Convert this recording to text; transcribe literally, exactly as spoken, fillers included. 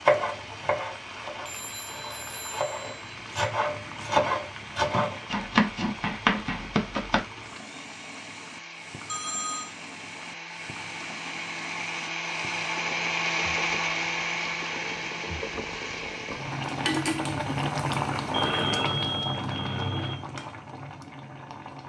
(no speech)